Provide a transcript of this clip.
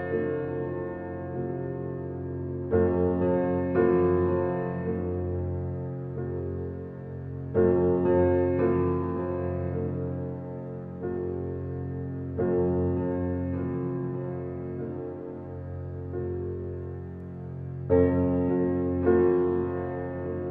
(no speech)